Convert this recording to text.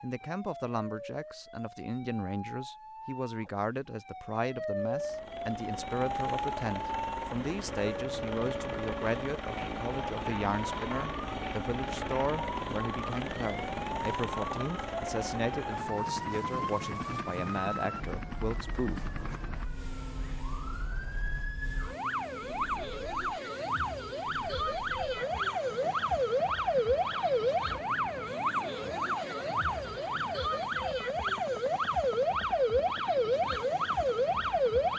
In the camp of the lumberjacks and of the Indian Rangers, he was regarded as the pride of the mess and the inspirator of the tent. From these stages, he rose to be a graduate of the College of the Yarn Spinner, the village store, where he became cleric. April 14th, assassinated in Ford's Theater, Washington, by a mad actor, Wilkes Booth.